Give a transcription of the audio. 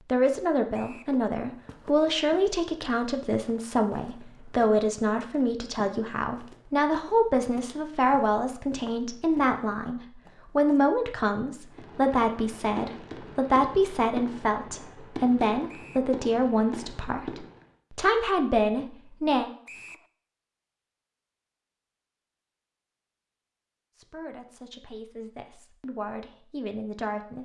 There is another bill, who will surely take account of this in some way, though it is not for me to tell you how. Now the whole business of a farewell is contained in that line. When the moment comes, let that be said and felt, and then let the dear ones depart. Time had been, spurred at such a pace as this, ward even in the darkness.